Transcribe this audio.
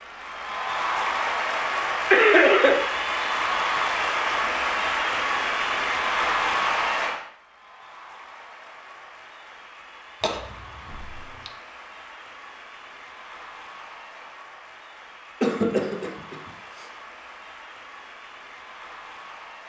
(no speech)